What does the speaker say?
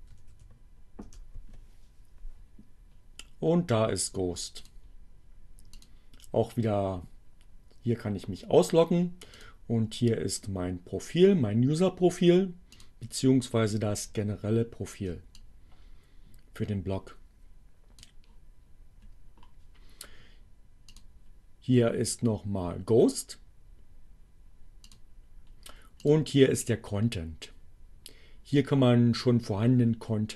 Und da ist Ghost. Auch wieder, hier kann ich mich ausloggen und hier ist mein Profil, mein User-Profil, beziehungsweise das generelle Profil für den Blog. Hier ist nochmal Ghost und hier ist der Content. Hier kann man schon vorhandenen Content